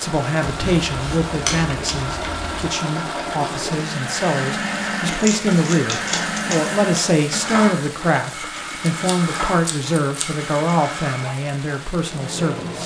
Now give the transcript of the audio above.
Principal habitation with its annexes, kitchen, offices, and cellars was placed in the rear, or let us say stern of the craft, and formed a part reserved for the Garral family and their personal servants.